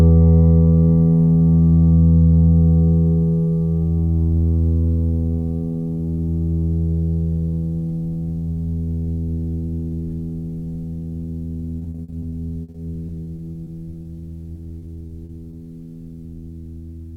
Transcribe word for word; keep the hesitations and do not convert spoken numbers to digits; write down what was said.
(no speech)